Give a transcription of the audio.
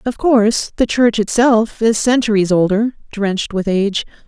Of course, the church itself is centuries older, drenched with age,